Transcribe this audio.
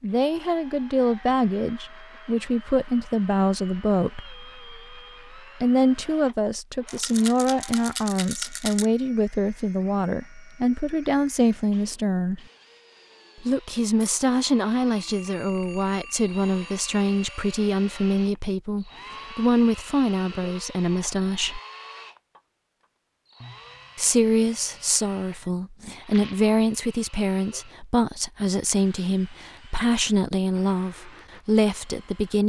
They had a good deal of baggage, which we put into the bows of the boat. And then 2 of us took the Signora in our arms and waded with her through the water, and put her down safely in the stern. "Look, his moustache and eyelashes are all white," said one of the strange, pretty, unfamiliar people, the one with fine eyebrows and a moustache. Serious, sorrowful, and at variance with his parents, but, as it seemed to him, passionately in love, left at the beginning